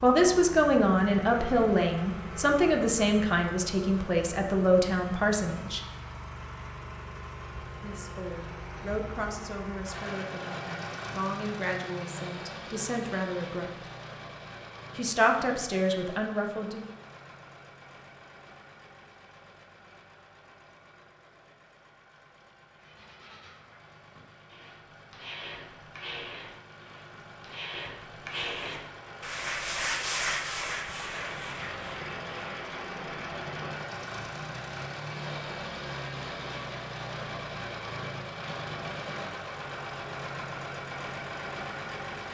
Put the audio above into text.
While this was going on in Uphill Lane, something of the same kind was taking place at the Lowtown parsonage. Miss Fuller. Road crosses over a spur of the mountain, long and gradual ascent, descent rather abrupt. She stalked upstairs with unruffled